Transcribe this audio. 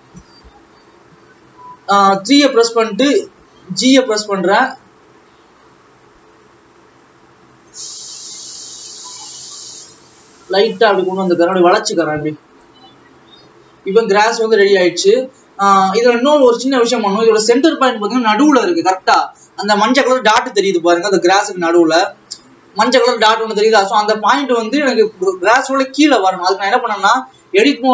3 press பண்ணிட்டு G press பண்றேன். லைட்டா அப்படி கொண்டு வந்துக்கறேன், அப்படி வளைச்சுக்கறேன். அப்படி இப்போ கிராஸ் வந்து ரெடி ஆயிடுச்சு. இதுல இன்னொரு ஒரு சின்ன விஷயம் பண்ணணும். இதோட சென்டர் பாயிண்ட் பாத்தீங்கன்னா நடுவுல இருக்கு. கரெக்டா அந்த மஞ்சள் கலர் டாட் தெரியுது பாருங்க, அந்த கிராஸுக்கு நடுவுல மஞ்சள் கலர் டாட் ஒன்று தெரியுதா? ஸோ அந்த பாயிண்ட் வந்து எனக்கு கிராஸோட கீழே வரணும். அதுக்கு நான் என்ன பண்ணேன்னா எடிட்